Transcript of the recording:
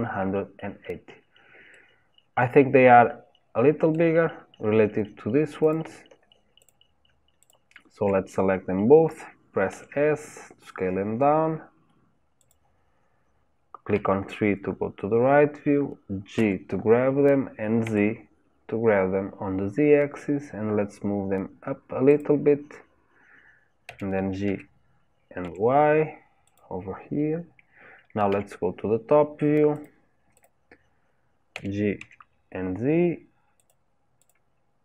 180. I think they are a little bigger relative to these ones, so let's select them both, press S to scale them down, click on 3 to go to the right view, G to grab them, and Z to grab them on the Z axis, and let's move them up a little bit, and then G and Y over here. Now let's go to the top view, G and Z,